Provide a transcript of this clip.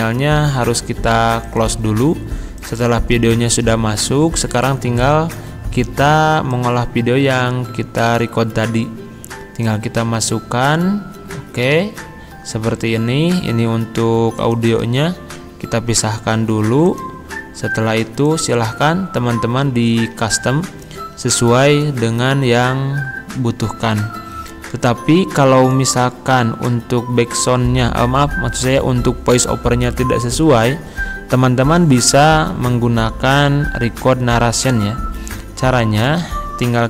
Channelnya harus kita close dulu. Setelah videonya sudah masuk, sekarang tinggal kita mengolah video yang kita record tadi. Tinggal kita masukkan. Oke, seperti ini. Ini untuk audionya, kita pisahkan dulu. Setelah itu silahkan teman-teman di custom sesuai dengan yang butuhkan. Tetapi kalau misalkan untuk backsoundnya, maksud saya untuk voice overnya tidak sesuai, teman-teman bisa menggunakan record narration ya. Caranya tinggal